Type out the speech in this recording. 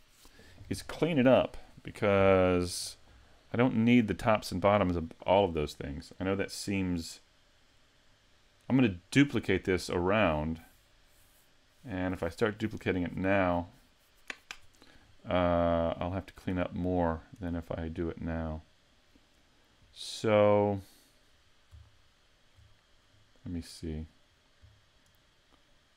is clean it up, because I don't need the tops and bottoms of all of those things. I know that seems... I'm going to duplicate this around, and if I start duplicating it now, I'll have to clean up more than if I do it now. So let me see.